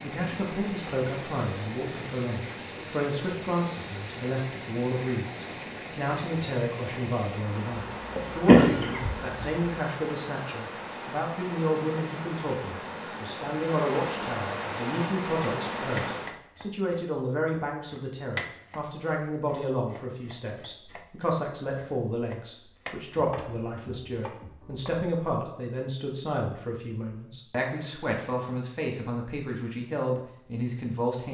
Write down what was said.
Lukashka pulled his coat up higher and walked up the lane, throwing swift glances now to the left at the wall of reeds, now to the terek Oshunvaa beyond the bank. Towards him, that same Lukashka the Snatcher, about whom the old women had been talking, was standing on a watchtower of the Nizhny Prototsk post, situated on the very banks of the Terek. After dragging the body along for a few steps, the Cossacks let fall the legs, which dropped with a lifeless jerk, and stepping apart they then stood silent for a few moments. Backward sweat fell from his face upon the papers which he held in his convulsed hand.